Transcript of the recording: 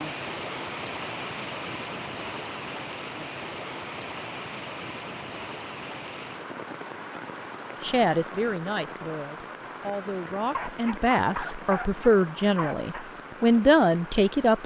Shad is very nice boiled, although rock and bass are preferred generally. When done, take it up